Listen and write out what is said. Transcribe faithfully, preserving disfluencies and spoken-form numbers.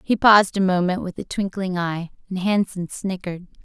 He paused a moment with a twinkling eye, and Hansen snickered.